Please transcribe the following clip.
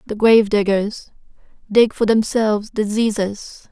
The gravediggers dig for themselves diseases